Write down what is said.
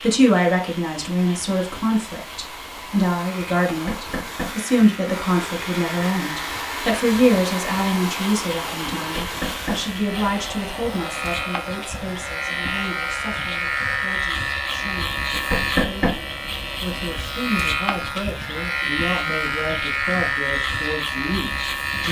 The two, I recognized, were in a sort of conflict, and I, regarding it, assumed that the conflict would never end, that for years, as Alan and Teresa reckoned together, I should be obliged to withhold myself from the great spaces and the universe suffering with grudging, shame, with your extremely high pressure, you not made rapid progress towards the east.